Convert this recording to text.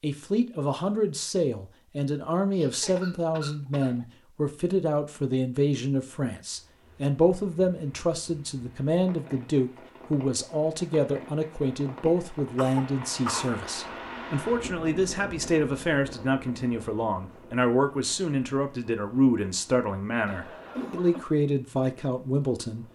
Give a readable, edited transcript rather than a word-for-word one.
A fleet of 100 sail and an army of 7,000 men were fitted out for the invasion of France, and both of them entrusted to the command of the Duke, who was altogether unacquainted both with land and sea service. Unfortunately, this happy state of affairs did not continue for long, and our work was soon interrupted in a rude and startling manner. It created Viscount Wimbledon,